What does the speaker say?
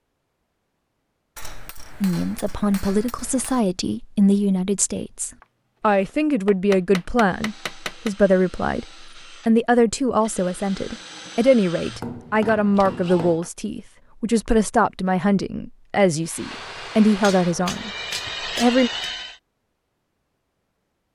Upon political society in the United States. I think it would be a good plan, his brother replied, and the other two also assented. At any rate, I got a mark of the wolf's teeth, which has put a stop to my hunting, as you see, and he held out his arm.